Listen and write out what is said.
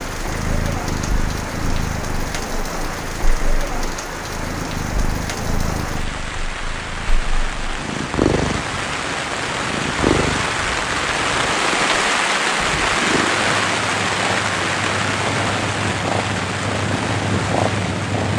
(no speech)